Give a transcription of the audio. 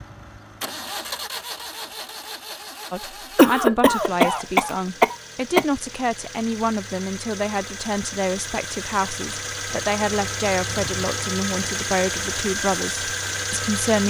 Madame Butterfly is to be sung. It did not occur to any one of them until they had returned to their respective houses that they had left J.R. Fredderlocked in the haunted abode of the two brothers. Concerning